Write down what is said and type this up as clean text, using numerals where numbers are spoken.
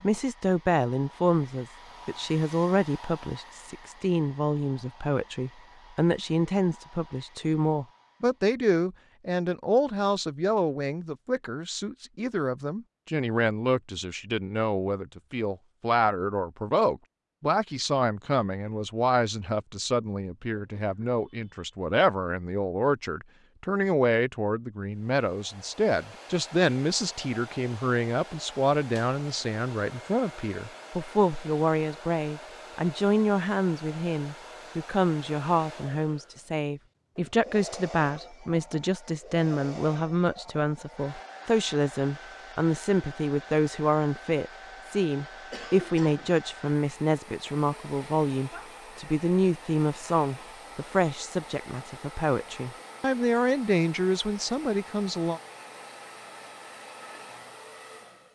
Mrs. Dobell informs us that she has already published 16 volumes of poetry, and that she intends to publish 2 more. But they do, and an old house of Yellow Wing, the Flicker, suits either of them. Jenny Wren looked as if she didn't know whether to feel flattered or provoked. Blackie saw him coming and was wise enough to suddenly appear to have no interest whatever in the old orchard, turning away toward the Green Meadows instead. Just then Mrs. Teeter came hurrying up and squatted down in the sand right in front of Peter. Pour forth your warriors brave, and join your hands with him who comes your hearth and homes to save. If Jack goes to the bad, Mr. Justice Denman will have much to answer for. Socialism and the sympathy with those who are unfit seem, if we may judge from Miss Nesbit's remarkable volume, to be the new theme of song, the fresh subject matter for poetry. The time they are in danger is when somebody comes along